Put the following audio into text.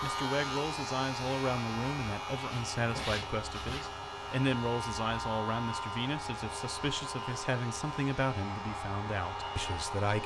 Mr. Wegg rolls his eyes all around the room in that ever-unsatisfied quest of his, and then rolls his eyes all around Mr. Venus as if suspicious of his having something about him to be found out. That I